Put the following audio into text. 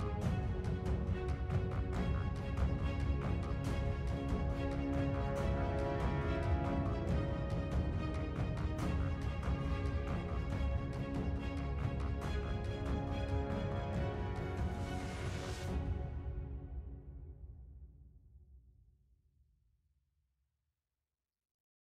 (no speech)